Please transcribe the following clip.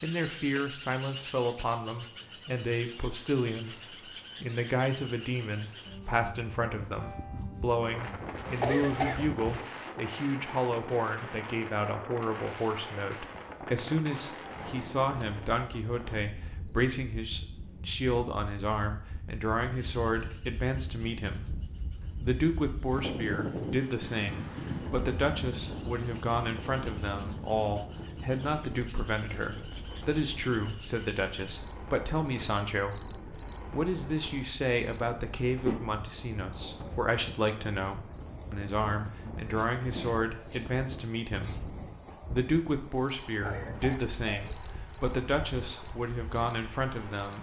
In their fear silence fell upon them, and a postilion, in the guise of a demon, passed in front of them, blowing, in lieu of a bugle, a huge hollow horn that gave out a horrible hoarse note. As soon as he saw him, Don Quixote, bracing his shield on his arm, and drawing his sword, advanced to meet him. The duke with boar spear did the same, but the duchess would have gone in front of them all had not the duke prevented her. "That is true," said the duchess, "but tell me, Sancho, what is this you say about the cave of Montesinos? For I should like to know." On his arm, and drawing his sword, advanced to meet him. The duke with boar spear did the same, but the duchess would have gone in front of them